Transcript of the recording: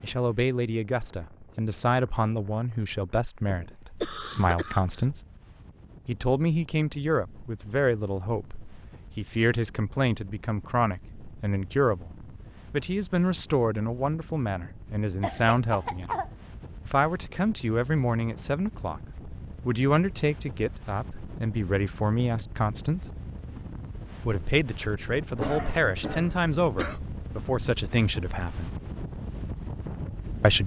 I shall obey Lady Augusta, and decide upon the one who shall best merit it," smiled Constance. "He told me he came to Europe with very little hope. He feared his complaint had become chronic and incurable, but he has been restored in a wonderful manner and is in sound health again. If I were to come to you every morning at 7 o'clock, would you undertake to get up and be ready for me?" asked Constance. "Would have paid the church rate for the whole parish 10 times over before such a thing should have happened. I should